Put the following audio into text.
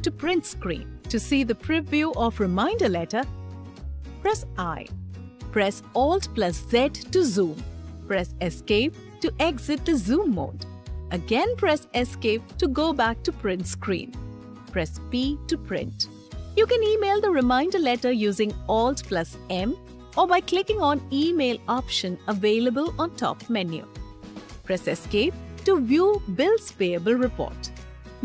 to print screen. To see the preview of reminder letter, press I. Press Alt plus Z to zoom. Press Escape to exit the zoom mode. Again press Escape to go back to print screen. Press P to print. You can email the reminder letter using Alt plus M or by clicking on Email option available on top menu. Press Escape to view Bills Payable report.